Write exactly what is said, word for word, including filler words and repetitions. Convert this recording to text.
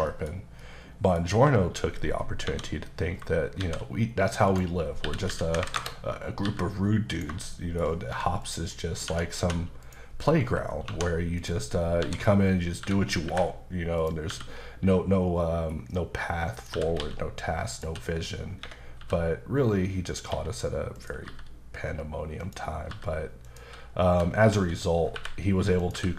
sharpen. Bongiorno took the opportunity to think that, you know, we that's how we live. We're just a, a group of rude dudes. You know, Hops is just like some playground where you just uh, you come in and you just do what you want. You know, and there's no no um, no path forward, no task, no vision. But really, he just caught us at a very pandemonium time. But um, as a result, he was able to